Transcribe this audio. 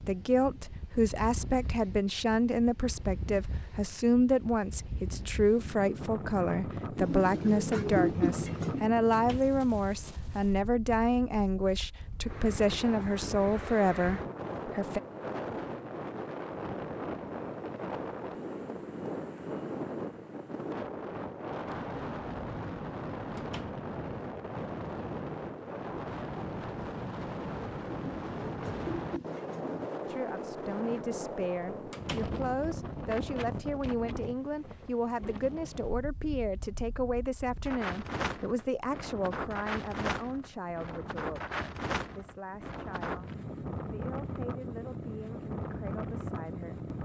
The guilt, whose aspect had been shunned in the perspective, assumed at once its true frightful colour, the blackness of darkness, and a lively remorse, a never dying anguish, took possession of her soul for ever. Of stony despair. Your clothes, those you left here when you went to England, you will have the goodness to order Pierre to take away this afternoon. It was the actual crying of her own child which awoke this last child, the ill-fated little being in the cradle beside her.